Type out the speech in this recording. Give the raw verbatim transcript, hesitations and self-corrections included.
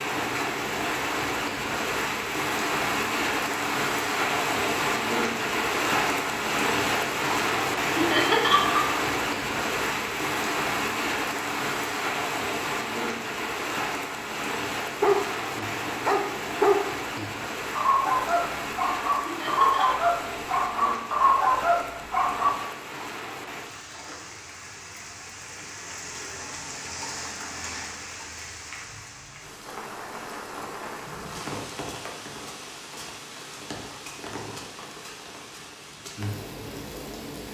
(no speech)